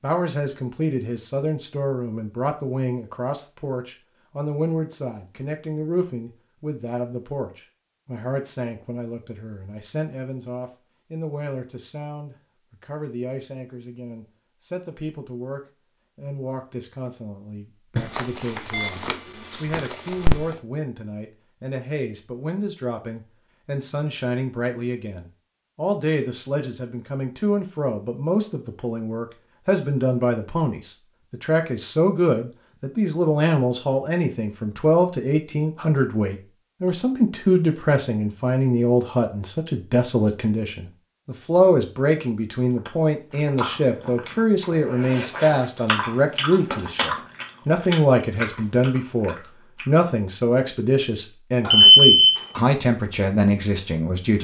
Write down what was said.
Bowers has completed his southern storeroom and brought the wing across the porch on the windward side, connecting the roofing with that of the porch. My heart sank when I looked at her, and I sent Evans off in the whaler to sound, recover the ice anchors again, set the people to work, and walk disconsolately back to the Cape to watch. We had a keen north wind tonight and a haze, but wind is dropping and sun shining brightly again. All day the sledges have been coming to and fro, but most of the pulling work has been done by the ponies. The track is so good that these little animals haul anything from 12 to 18 hundredweight. There was something too depressing in finding the old hut in such a desolate condition. The floe is breaking between the point and the ship, though curiously it remains fast on a direct route to the ship. Nothing like it has been done before. Nothing so expeditious and complete. High temperature then existing was due to